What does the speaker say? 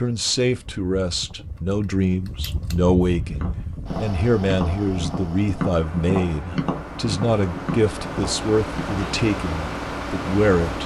Turns safe to rest, no dreams, no waking. And here, man, here's the wreath I've made. 'Tis not a gift that's worth the taking, but wear it